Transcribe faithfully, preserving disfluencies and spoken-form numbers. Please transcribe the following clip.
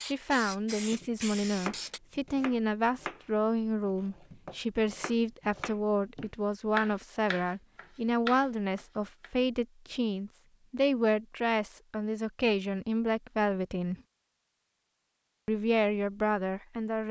She found Missus Molyneux sitting in a vast drawing-room. She perceived afterward it was one of several, in a wilderness of faded chintz. They were dressed on this occasion in black velveteen. "I revere your brother, and I